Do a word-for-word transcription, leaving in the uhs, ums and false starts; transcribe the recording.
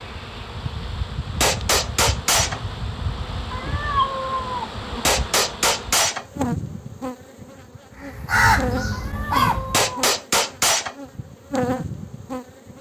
(no speech)